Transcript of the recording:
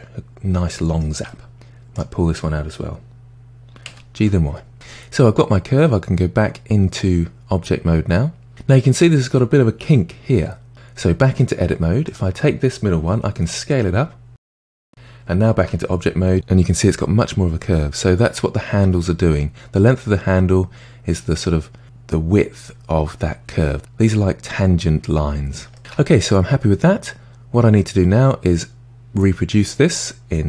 a nice long zap. Might pull this one out as well. G then Y. So I've got my curve, I can go back into object mode now. Now you can see this has got a bit of a kink here. So back into edit mode, if I take this middle one, I can scale it up. And now back into object mode, and you can see it's got much more of a curve. So that's what the handles are doing. The length of the handle is the sort of the width of that curve. These are like tangent lines. Okay, so I'm happy with that. What I need to do now is reproduce this in